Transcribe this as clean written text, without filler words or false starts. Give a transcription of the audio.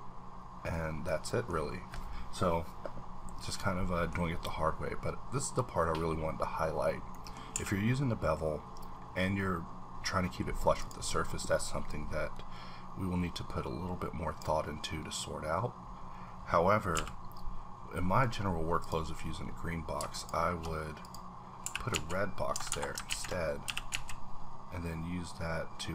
And that's it, really. So just kind of doing it the hard way, but this is the part I really wanted to highlight. If you're using the bevel and you're trying to keep it flush with the surface, that's something that we will need to put a little bit more thought into to sort out. However, in my general workflows of using a green box, I would put a red box there instead, and then use that to